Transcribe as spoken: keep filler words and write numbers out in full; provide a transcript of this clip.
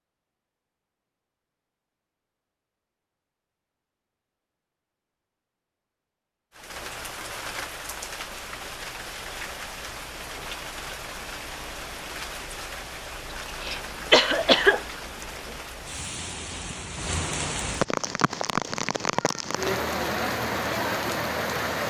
(no speech)